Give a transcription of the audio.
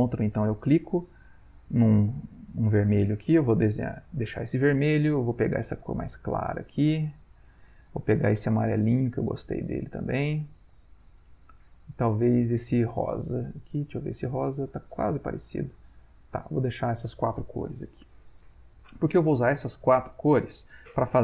Então eu clico num vermelho aqui, eu vou deixar esse vermelho, eu vou pegar essa cor mais clara aqui, vou pegar esse amarelinho que eu gostei dele também, talvez esse rosa aqui, deixa eu ver, esse rosa está quase parecido. Tá, vou deixar essas 4 cores aqui. Porque eu vou usar essas 4 cores para fazer